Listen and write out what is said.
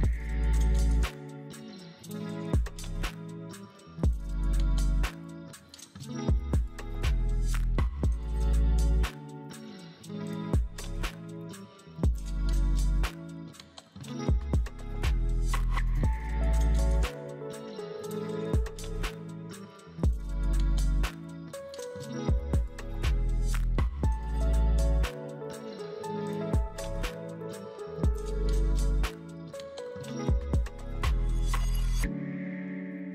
(no speech)